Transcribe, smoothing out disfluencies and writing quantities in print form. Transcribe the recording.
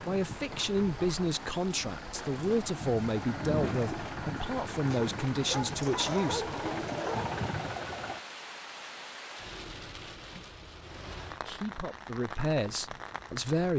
By a fiction in business contracts, the waterfall may be dealt with apart from those conditions to its use. Keep up the repairs. It's very